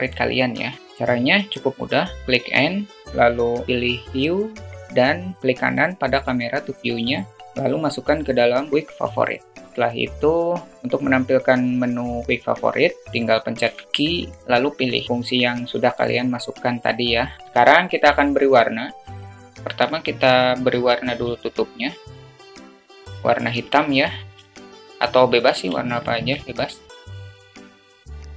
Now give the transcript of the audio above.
Pet kalian ya. Caranya cukup mudah, klik N, lalu pilih View, dan klik kanan pada kamera to view-nya, lalu masukkan ke dalam Quick Favorite. Setelah itu, untuk menampilkan menu Quick Favorite, tinggal pencet key, lalu pilih fungsi yang sudah kalian masukkan tadi ya. Sekarang kita akan beri warna. Pertama kita beri warna dulu tutupnya. Warna hitam ya, atau bebas sih, warna apa aja, bebas.